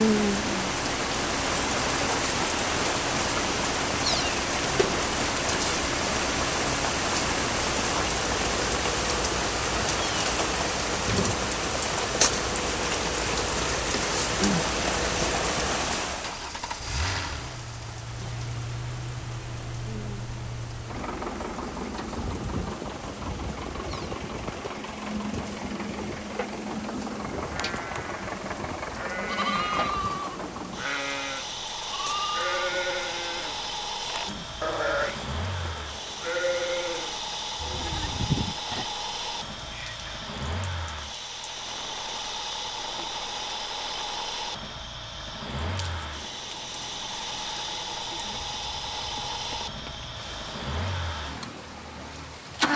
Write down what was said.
(no speech)